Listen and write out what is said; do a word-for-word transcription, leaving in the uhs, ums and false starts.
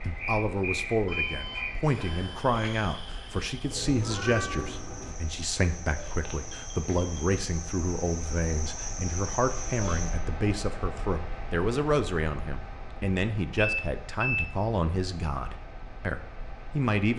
Oliver was forward again, pointing and crying out, for she could see his gestures, and she sank back quickly, the blood racing through her old veins, and her heart hammering at the base of her throat. There was a rosary on him, and then he just had time to call on his God. He might even